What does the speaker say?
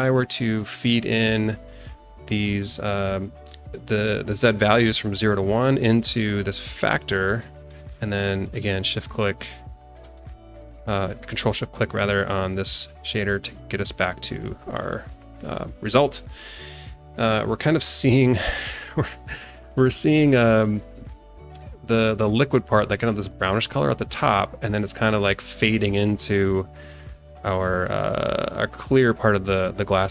I were to feed in these the Z values from 0 to 1 into this factor, and then again shift click, control shift click rather on this shader to get us back to our result, we're kind of seeing we're seeing the liquid part, like kind of this brownish color at the top, and then it's kind of like fading into our clear part of the glass